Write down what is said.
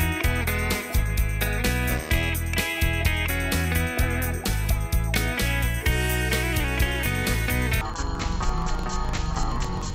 (no speech)